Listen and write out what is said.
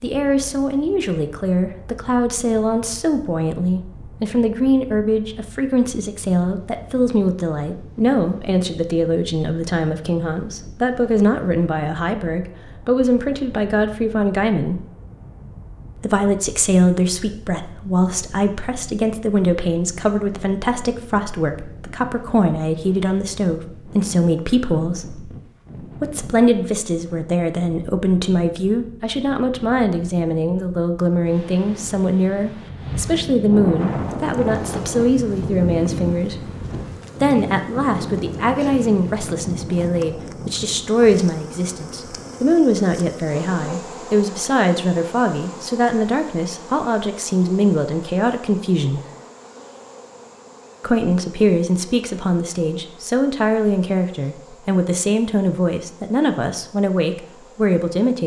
The air is so unusually clear, the clouds sail on so buoyantly, and from the green herbage a fragrance is exhaled that fills me with delight. No, answered the theologian of the time of King Hans, that book is not written by a Heiberg, but was imprinted by Godfrey von Geiman. The violets exhaled their sweet breath, whilst I pressed against the window panes covered with fantastic frostwork, the copper coin I had heated on the stove, and so made peepholes. What splendid vistas were there then opened to my view! I should not much mind examining the little glimmering things somewhat nearer, especially the moon. That would not slip so easily through a man's fingers. Then, at last, would the agonizing restlessness be allayed, which destroys my existence. The moon was not yet very high. It was besides rather foggy, so that in the darkness all objects seemed mingled in chaotic confusion. Acquaintance appears and speaks upon the stage, so entirely in character, and with the same tone of voice that none of us, when awake, were able to imitate.